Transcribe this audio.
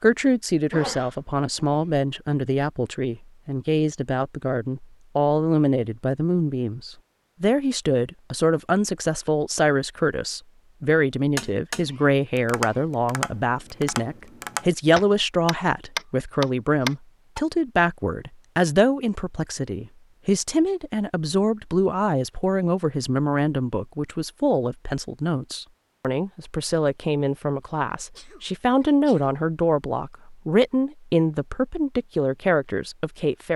Gertrude seated herself upon a small bench under the apple tree and gazed about the garden, all illuminated by the moonbeams. There he stood, a sort of unsuccessful Cyrus Curtis, very diminutive, his gray hair rather long abaft his neck, his yellowish straw hat, with curly brim, tilted backward, as though in perplexity, his timid and absorbed blue eyes poring over his memorandum book, which was full of penciled notes. Morning, as Priscilla came in from a class, she found a note on her door block, written in the perpendicular characters of Kate Ferris.